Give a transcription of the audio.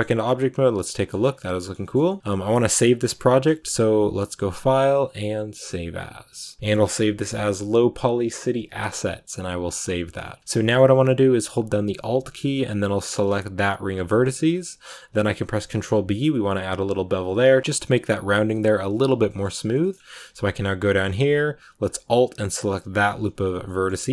Back into object mode, let's take a look. That is looking cool. I want to save this project, so let's go File and Save As. And I'll save this as Low Poly City Assets, and I will save that. So now what I want to do is hold down the Alt key, and then I'll select that ring of vertices. Then I can press Ctrl B. We want to add a little bevel there, just to make that rounding there a little bit more smooth. So I can now go down here, let's Alt and select that loop of vertices.